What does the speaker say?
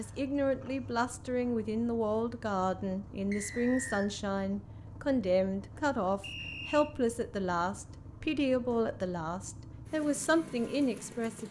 ignorantly blustering within the walled garden in the spring sunshine, condemned, cut off, helpless at the last, pitiable at the last, there was something inexpressible